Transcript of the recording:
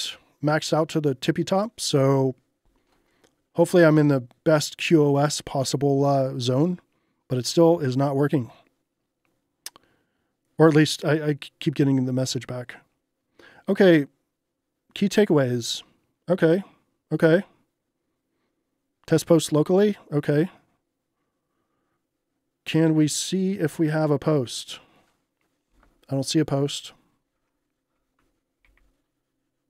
maxed out to the tippy top. So hopefully I'm in the best QoS possible zone, but it still is not working. Or at least I keep getting the message back. Okay, key takeaways. Okay, okay. Test post locally. Okay. Can we see if we have a post? I don't see a post.